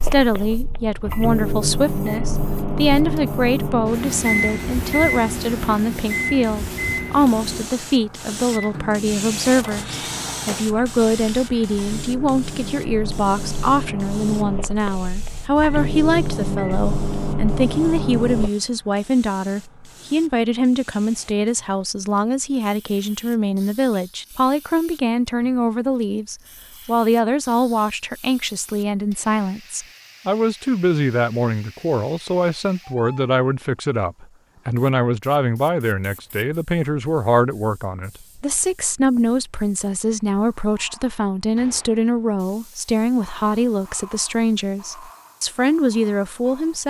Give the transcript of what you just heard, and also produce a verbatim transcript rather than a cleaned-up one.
Steadily, yet with wonderful swiftness, the end of the great bow descended until it rested upon the pink field, almost at the feet of the little party of observers. If you are good and obedient, you won't get your ears boxed oftener than once an hour. However, he liked the fellow, and thinking that he would amuse his wife and daughter, he invited him to come and stay at his house as long as he had occasion to remain in the village. Polychrome began turning over the leaves, while the others all watched her anxiously and in silence. I was too busy that morning to quarrel, so I sent word that I would fix it up, and when I was driving by there next day, the painters were hard at work on it. The six snub-nosed princesses now approached the fountain and stood in a row, staring with haughty looks at the strangers. His friend was either a fool himself